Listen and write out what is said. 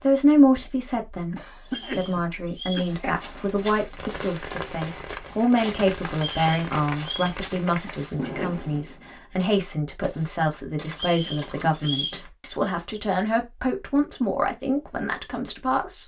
"There is no more to be said, then," said Margery, and leaned back, with a white, exhausted face. All men capable of bearing arms rapidly mustered into companies, and hastened to put themselves at the disposal of the Government. "Will have to turn her coat once more, I think, when that comes to pass."